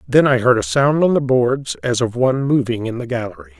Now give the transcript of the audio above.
Then I heard a sound on the boards as of one moving in the gallery.